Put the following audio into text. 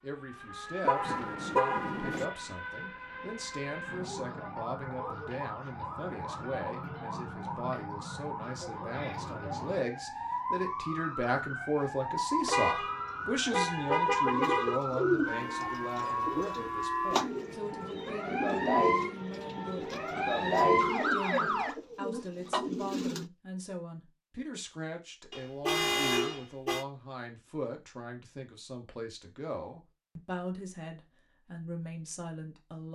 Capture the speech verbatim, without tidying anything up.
Every few steps, he would stop to pick up something, then stand for a second bobbing up and down in the funniest way, as if his body was so nicely balanced on his legs that it teetered back and forth like a seesaw. Bushes and young trees grew along the banks of the Laughing Brook at this point. So to Austerlitz, Waldron, and so on. Peter scratched a long ear with a long hind foot, trying to think of some place to go. Bowed his head and remained silent a long